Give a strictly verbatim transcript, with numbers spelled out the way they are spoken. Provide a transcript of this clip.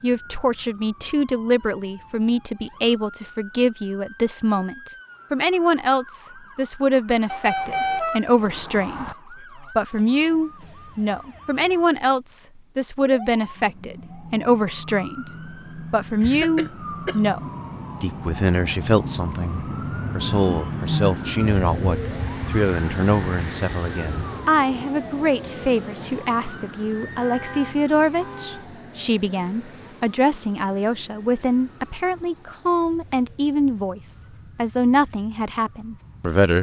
You have tortured me too deliberately for me to be able to forgive you at this moment. From anyone else, this would have been affected and overstrained. But from you, no. From anyone else, this would have been affected and overstrained. But from you, no. Deep within her, she felt something. Her soul, herself, she knew not what. Three of them turn over and settle again. I have a great favor to ask of you, Alexei Fyodorovich, she began, addressing Alyosha with an apparently calm and even voice, as though nothing had happened. For Vetter,